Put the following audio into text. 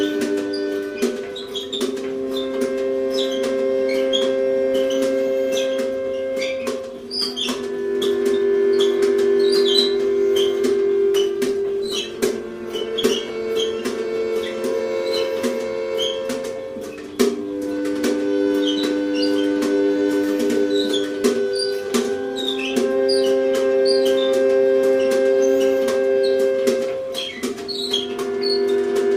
(no speech)